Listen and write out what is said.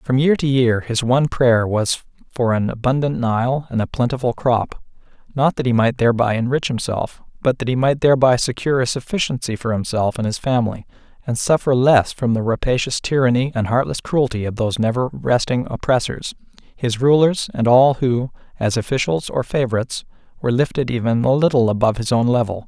From year to year, his one prayer was for an abundant Nile and a plentiful crop, not that he might thereby enrich himself, but that he might thereby secure a sufficiency for himself and his family, and suffer less from the rapacious tyranny and heartless cruelty of those never-resting oppressors, his rulers and all who, as officials or favorites, were lifted even a little above his own level,